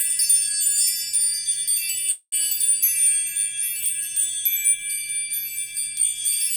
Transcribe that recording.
(no speech)